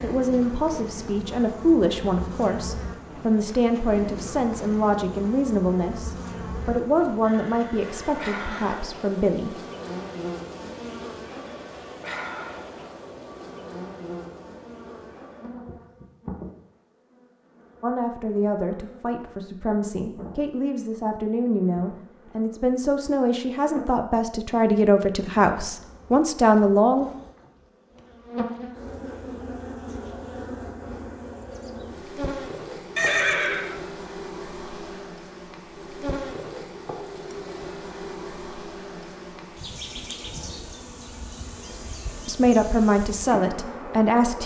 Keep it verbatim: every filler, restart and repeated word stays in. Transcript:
It was an impulsive speech, and a foolish one, of course, from the standpoint of sense and logic and reasonableness, but it was one that might be expected, perhaps, from Billy. One after the other, to fight for supremacy. Kate leaves this afternoon, you know, and it's been so snowy she hasn't thought best to try to get over to the house. Once down the long... made up her mind to sell it, and asked